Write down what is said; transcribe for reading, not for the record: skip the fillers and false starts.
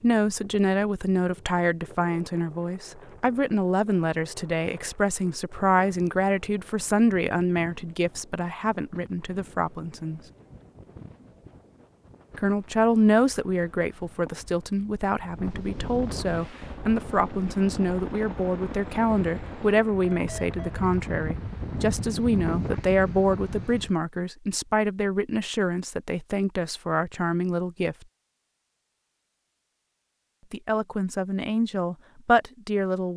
"No," said Janetta with a note of tired defiance in her voice. "I've written 11 letters today, expressing surprise and gratitude for sundry unmerited gifts, but I haven't written to the Froplinsons." "Colonel Chettle knows that we are grateful for the Stilton without having to be told so, and the Froplinsons know that we are bored with their calendar, whatever we may say to the contrary, just as we know that they are bored with the bridge markers, in spite of their written assurance that they thanked us for our charming little gift." "The eloquence of an angel, but, dear little